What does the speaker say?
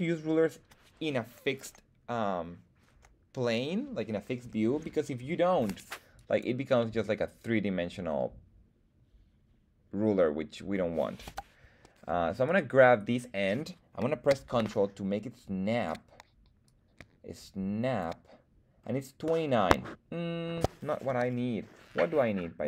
use rulers in a fixed plane, like in a fixed view, because if you don't, like, it becomes just like a 3-dimensional ruler, which we don't want. So I'm gonna grab this end. I'm gonna press Ctrl to make it snap. And it's 29. Not what I need. What do I need, by